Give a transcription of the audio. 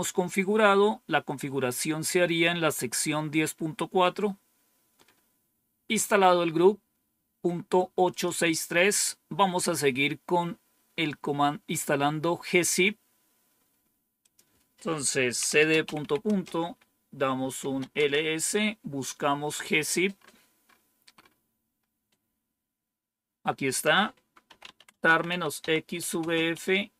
configurado, la configuración se haría en la sección 10.4, instalado el group, .863, vamos a seguir con el comando instalando gzip. Entonces cd ... damos un ls, buscamos gzip, aquí está, tar -x sub f